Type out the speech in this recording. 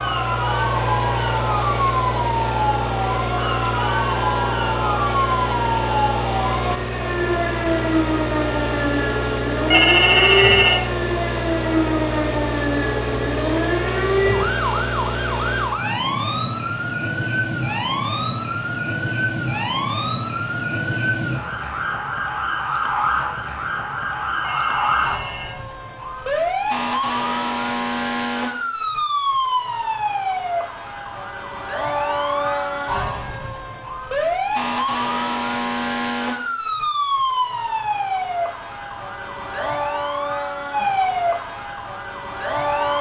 (no speech)